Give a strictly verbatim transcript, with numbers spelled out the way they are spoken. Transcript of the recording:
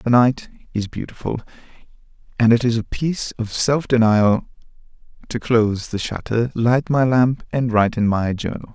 The night is beautiful, and it is a piece of self-denial to close the shutter, light my lamp, and write in my journal.